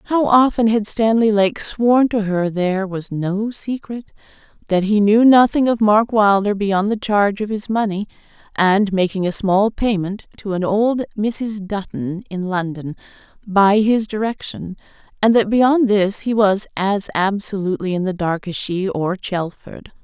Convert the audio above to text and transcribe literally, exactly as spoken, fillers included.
How often had Stanley Lake sworn to her there was no secret, that he knew nothing of Mark Wilder beyond the charge of his money, and making a small payment to an old Missus Dutton in London by his direction, and that beyond this he was as absolutely in the dark as she or Chelford.